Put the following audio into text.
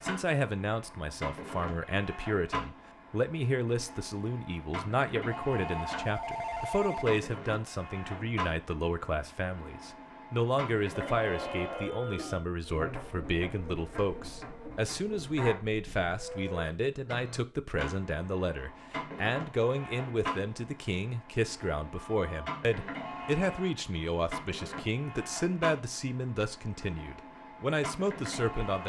Since I have announced myself a farmer and a Puritan, let me here list the saloon evils not yet recorded in this chapter. The photoplays have done something to reunite the lower class families. No longer is the fire escape the only summer resort for big and little folks. As soon as we had made fast, we landed, and I took the present and the letter, and going in with them to the king, kissed ground before him, said, "It hath reached me, O auspicious king, that Sinbad the seaman thus continued. When I smote the serpent on the